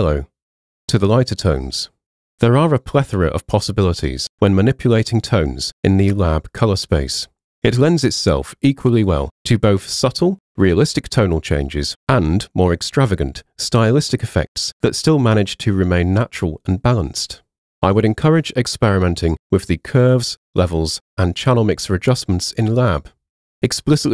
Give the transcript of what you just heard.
Hello. To the lighter tones. There are a plethora of possibilities when manipulating tones in the lab color space. It lends itself equally well to both subtle, realistic tonal changes and more extravagant, stylistic effects that still manage to remain natural and balanced. I would encourage experimenting with the curves, levels, and channel mixer adjustments in lab. Explicitly